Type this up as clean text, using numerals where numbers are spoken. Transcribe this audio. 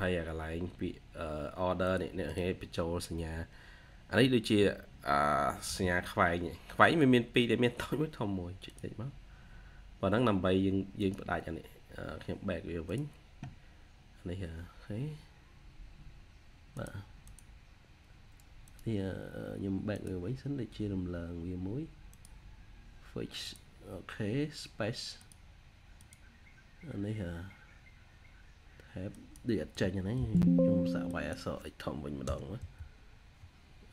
hay là lại bị order này hay bị cho nhà anh ấy đôi chia nhà khoái miền pi để miền tối mới thông mùi chuyện đấy mất và đang nằm bay dương đại cho này khi bè của vĩnh này thấy thì nhưng bạn người vĩnh sẵn để chia làm lần vì muối fix ok space này thép điện chạy như này chúng sẽ phải sợ thông mình một đồng